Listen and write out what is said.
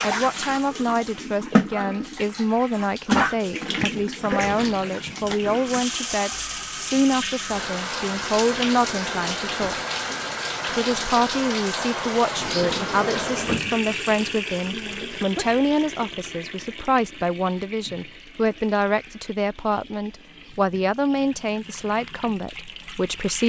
At what time of night it first began is more than I can say, at least from my own knowledge, for we all went to bed soon after supper, being cold and not inclined to talk. With his party he received the watchword and other assistance from their friends within. Montoni and his officers were surprised by one division, who had been directed to their apartment, while the other maintained the slight combat which preceded